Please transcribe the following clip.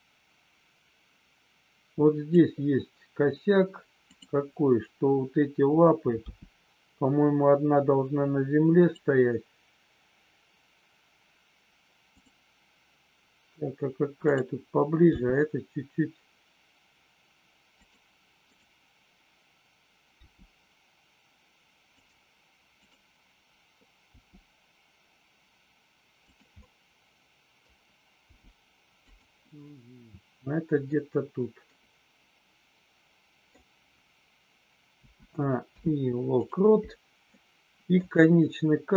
Вот здесь есть косяк какой, что вот эти лапы, по-моему, одна должна на земле стоять. Так, а какая тут поближе, а это чуть-чуть. Это где-то тут. И локрот, и конечный